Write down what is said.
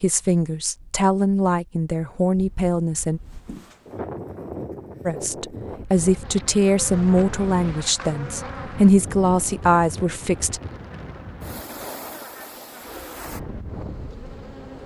his fingers, talon-like in their horny paleness, and pressed, as if to tear some mortal language thence, and his glassy eyes were fixed